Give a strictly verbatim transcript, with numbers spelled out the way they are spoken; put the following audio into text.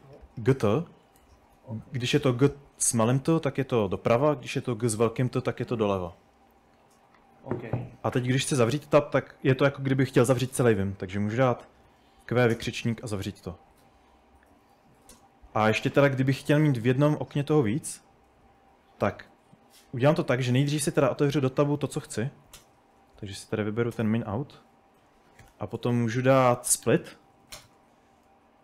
G T. Když je to G s malým T, tak je to doprava, když je to G s velkým T, tak je to doleva. Okay. A teď, když chci zavřít tab, tak je to jako kdybych chtěl zavřít celý Vim, takže můžu dát Q vykřičník a zavřít to. A ještě teda, kdybych chtěl mít v jednom okně toho víc, tak udělám to tak, že nejdřív si teda otevřu do tabu to, co chci. Takže si tady vyberu ten min out. A potom můžu dát split.